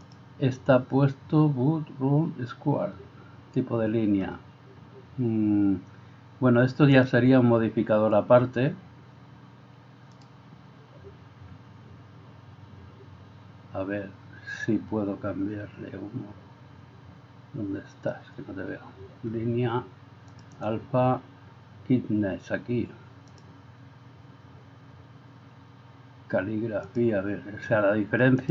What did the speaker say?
está puesto boot rule square, tipo de línea. Bueno, esto ya sería un modificador aparte. A ver si puedo cambiarle uno. ¿Dónde estás? Que no te veo. Línea alfa kitness, aquí. Caligrafía, a ver, o sea, la diferencia.